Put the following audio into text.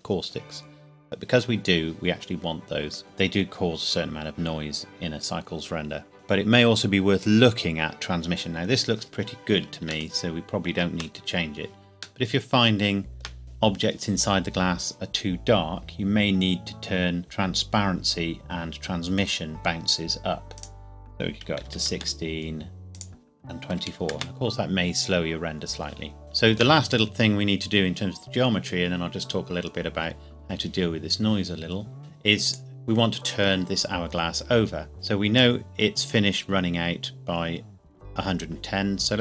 caustics. But because we do, we actually want those. They do cause a certain amount of noise in a cycles render. But it may also be worth looking at transmission. Now this looks pretty good to me, so we probably don't need to change it. But if you're finding objects inside the glass are too dark, you may need to turn transparency and transmission bounces up. So we could go up to 16 and 24. And of course that may slow your render slightly. So the last little thing we need to do in terms of the geometry, and then I'll just talk a little bit about how to deal with this noise a little, is we want to turn this hourglass over. So we know it's finished running out by 110. So